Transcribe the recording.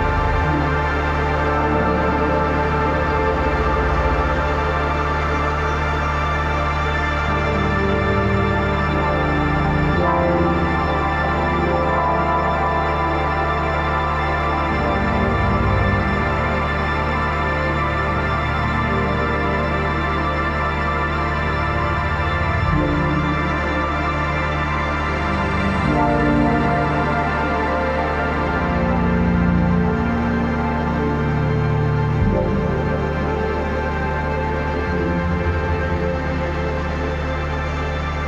(no speech)